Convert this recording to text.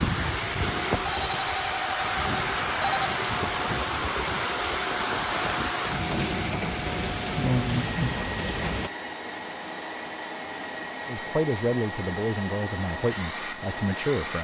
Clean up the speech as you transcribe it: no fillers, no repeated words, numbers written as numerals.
Is quite as readily to the boys and girls of my acquaintance as to mature friends.